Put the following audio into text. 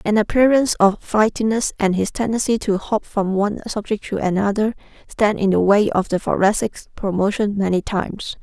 An appearance of flightiness and his tendency to hop from one subject to another stand in the way of the thoracic's promotion many times.